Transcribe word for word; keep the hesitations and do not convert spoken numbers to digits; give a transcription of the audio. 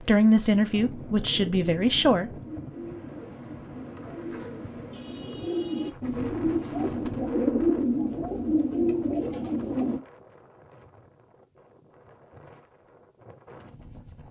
During this interview, which should be very short,